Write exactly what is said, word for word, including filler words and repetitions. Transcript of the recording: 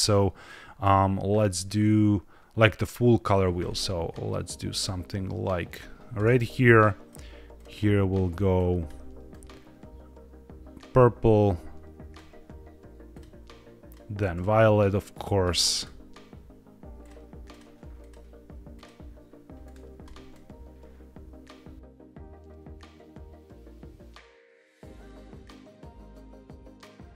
So um, let's do like the full color wheel. So let's do something like right here. Here we'll go purple, then violet, of course.